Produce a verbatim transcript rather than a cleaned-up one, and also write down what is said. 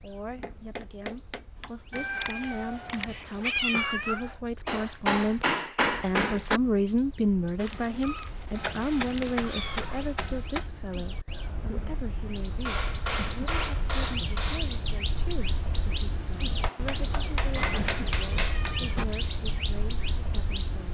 Or, yet again, was this some man who had come upon Mister Gilverthwaite's correspondent, and for some reason been murdered by him? And I'm wondering if he ever killed this fellow, whoever he may be. It wouldn't have killed Mister Gilverthwaite too, if he'd come. The repetition irritated his voice. His nerves were strained to snapping point.